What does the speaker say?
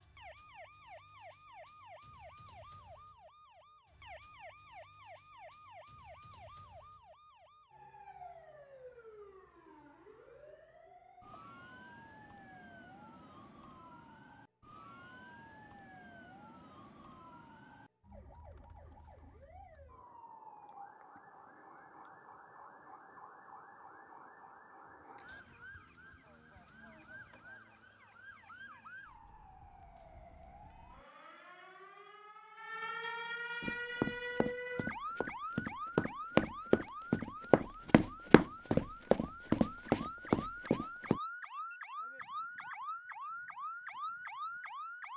(no speech)